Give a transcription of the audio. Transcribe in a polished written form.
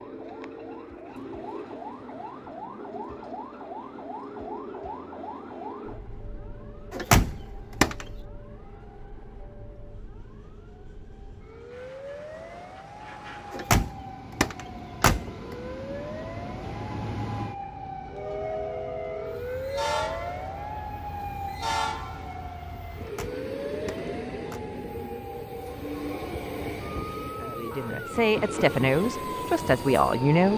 Say at Stefano's, just as we are, you know.